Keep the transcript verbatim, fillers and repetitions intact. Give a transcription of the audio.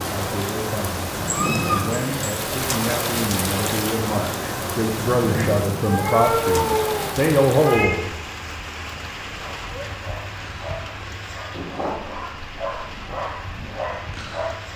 His brother shot it from the crop field. They no hole.